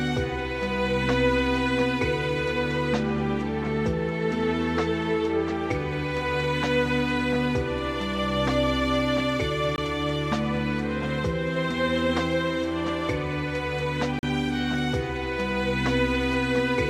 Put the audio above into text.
(no speech)